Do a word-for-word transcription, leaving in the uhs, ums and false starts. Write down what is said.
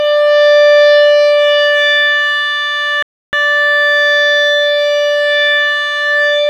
(no speech)